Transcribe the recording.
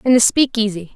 In the speakeasy.